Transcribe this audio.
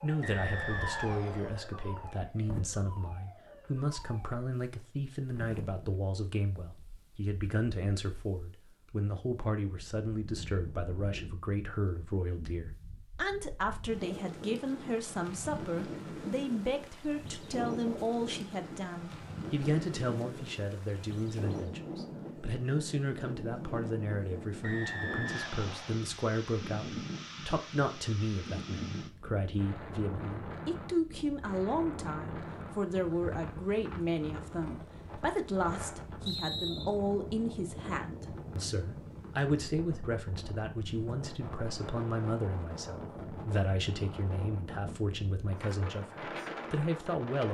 Know that I have heard the story of your escapade with that mean son of mine, who must come prowling like a thief in the night about the walls of Gamewell. He had begun to answer Ford, when the whole party were suddenly disturbed by the rush of a great herd of royal deer. And after they had given her some supper, they begged her to tell them all she had done. He began to tell Montfichet of their doings and adventures, but had no sooner come to that part of the narrative referring to the Princess Purse than the squire broke out. "Talk not to me of that man," cried he vehemently. It took him a long time, for there were a great many of them, but at last he had them all in his hand. "Sir, I would say with reference to that which you once did press upon my mother and myself, that I should take your name and have fortune with my cousin Geoffrey, that I have thought well